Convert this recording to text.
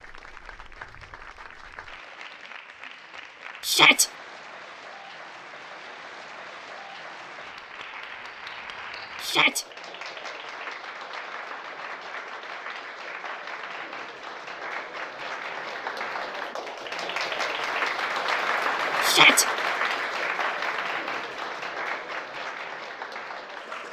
Shit! Shit! Shit!